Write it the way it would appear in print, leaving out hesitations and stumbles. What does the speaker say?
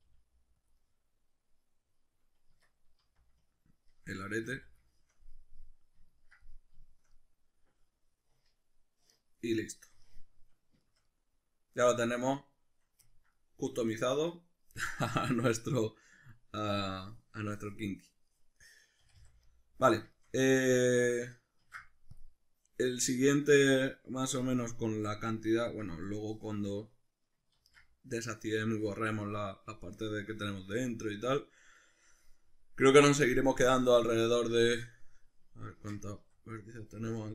el arete y listo. Ya lo tenemos customizado a nuestro Kinky. Vale. El siguiente, más o menos con la cantidad, bueno, luego cuando desactivemos y borremos la parte de que tenemos dentro y tal, creo que nos seguiremos quedando alrededor de... A ver cuántos vértices tenemos